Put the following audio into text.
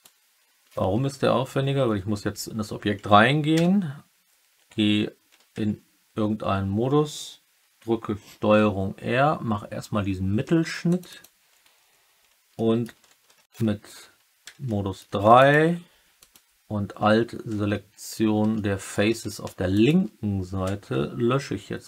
Warum ist der aufwendiger? Weil ich muss jetzt in das Objekt reingehen, gehe in irgendeinen Modus, drücke STRG R, mache erstmal diesen Mittelschnitt und mit Modus 3 und Alt-Selektion der Faces auf der linken Seite lösche ich jetzt